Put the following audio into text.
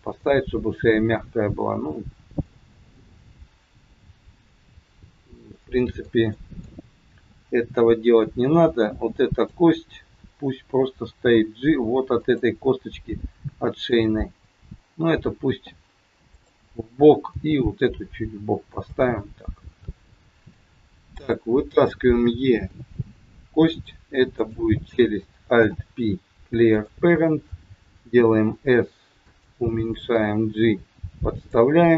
поставить, чтобы шея мягкая была. Ну, в принципе, этого делать не надо. Вот эта кость пусть просто стоит вот от этой косточки, от шейной. Ну, это пусть в бок, и вот эту чуть в бок поставим. Так, вытаскиваем Е кость. Это будет челюсть Alt-P Clear Parent. Делаем S, уменьшаем G, подставляем.